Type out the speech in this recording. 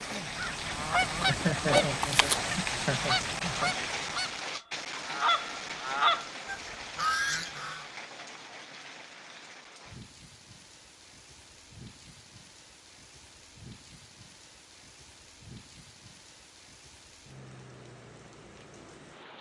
(no speech)